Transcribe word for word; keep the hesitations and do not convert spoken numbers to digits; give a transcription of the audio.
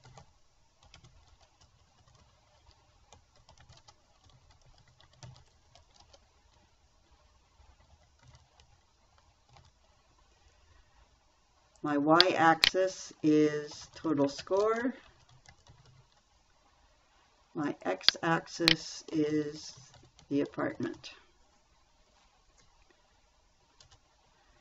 My y-axis is total score. My x-axis is the apartment.